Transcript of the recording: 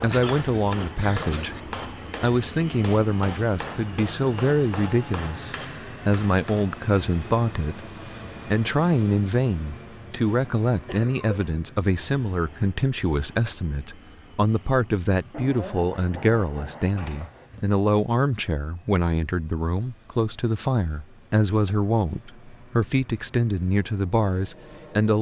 As I went along the passage, I was thinking whether my dress could be so very ridiculous as my old cousin thought it, and trying in vain to recollect any evidence of a similar contemptuous estimate on the part of that beautiful and garrulous dandy, in a low arm chair, when I entered the room, close to the fire, as was her wont, her feet extended near to the bars, and a